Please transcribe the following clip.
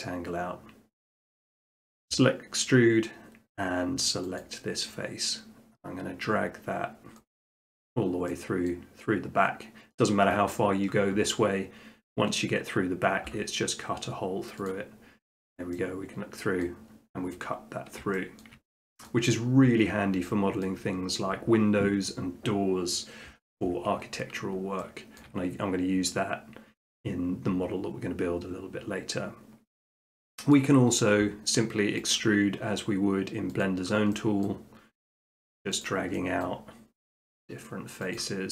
rectangle out. Select extrude and select this face. I'm going to drag that all the way through the back. Doesn't matter how far you go this way, once you get through the back, it's just cut a hole through it. There we go, we can look through and we've cut that through, which is really handy for modeling things like windows and doors for architectural work. And I'm going to use that in the model that we're going to build a little bit later. We can also simply extrude as we would in Blender Zone Tool, just dragging out different faces.